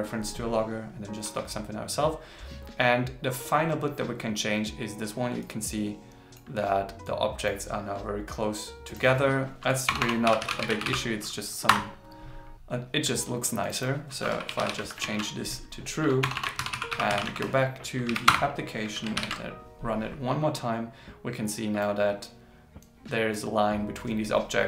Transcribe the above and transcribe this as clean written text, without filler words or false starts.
reference to a logger and then just log something ourselves. And the final bit that we can change is this one. You can see that the objects are now very close together. That's really not a big issue. It's just it just looks nicer. So if I just change this to true and go back to the application and run it one more time, we can see now that there is a line between these objects.